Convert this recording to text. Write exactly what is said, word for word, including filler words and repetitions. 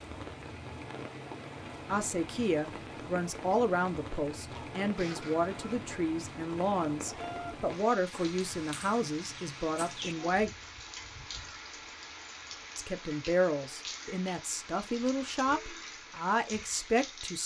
Acequia runs all around the post and brings water to the trees and lawns, but water for use in the houses is brought up in wagons. It's kept in barrels. In that stuffy little shop, I expect to